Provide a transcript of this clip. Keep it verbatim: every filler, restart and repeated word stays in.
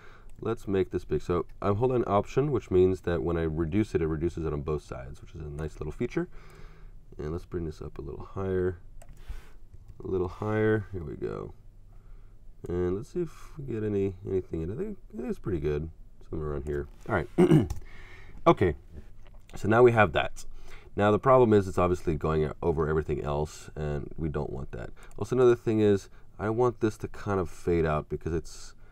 Let's make this big. So I'm holding Option, which means that when I reduce it, it reduces it on both sides, which is a nice little feature. And let's bring this up a little higher. A little higher. Here we go. And let's see if we get any anything in it. I think, I think it's pretty good. Somewhere around here. All right. Okay. So now we have that. Now the problem is it's obviously going over everything else, and we don't want that. Also, another thing is I want this to kind of fade out because it's